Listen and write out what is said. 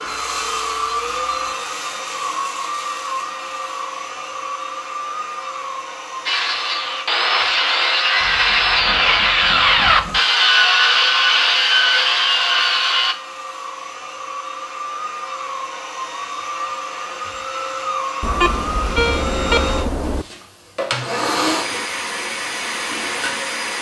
(no speech)